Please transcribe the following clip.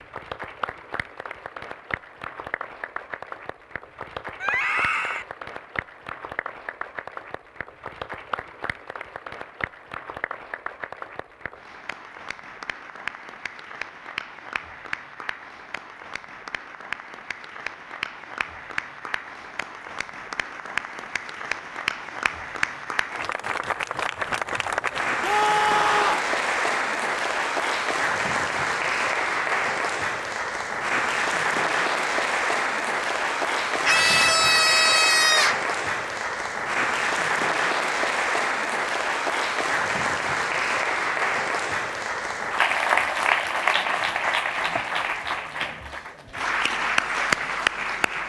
(no speech)